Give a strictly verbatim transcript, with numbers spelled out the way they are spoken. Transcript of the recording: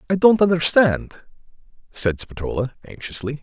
"I don't understand," said Spatola anxiously.